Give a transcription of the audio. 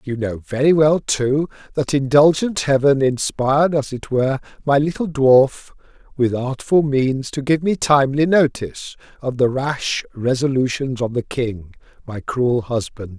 You know very well, too, that indulgent heaven inspired, as it were, my little dwarf with artful means to give me timely notice of the rash resolutions of the king, my cruel husband.